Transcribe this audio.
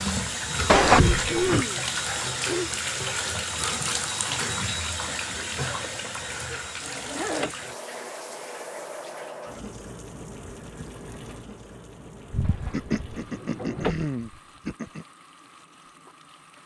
(no speech)